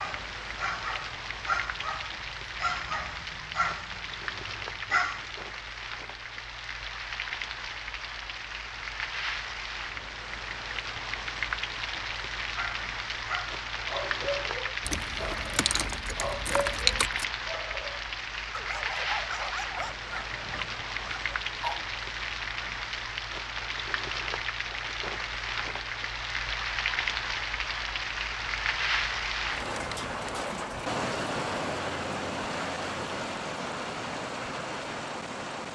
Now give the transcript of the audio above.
(no speech)